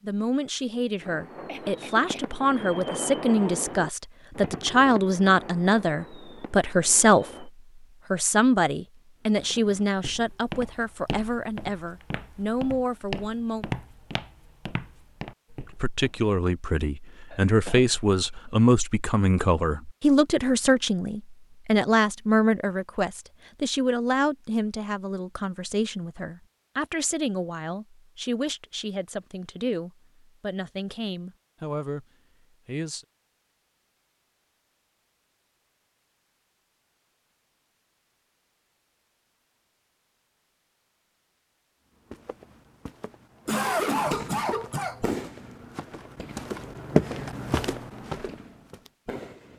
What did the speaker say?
The moment she hated her, it flashed upon her with a sickening disgust that the child was not another, but herself, her somebody, and that she was now shut up with her forever and ever, no more for one moment. Particularly pretty, and her face was a most becoming color. He looked at her searchingly, and at last murmured a request that she would allow him to have a little conversation with her. After sitting a while, she wished she had something to do, but nothing came. However, he is...